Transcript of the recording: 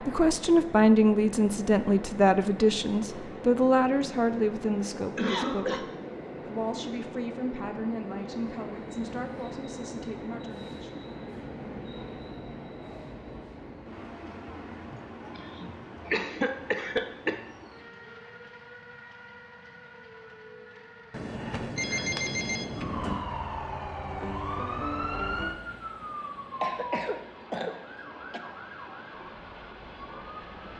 The question of binding leads incidentally to that of additions, though the latter is hardly within the scope of this book. The walls should be free from pattern and light and color, since dark walls necessitate marginalization.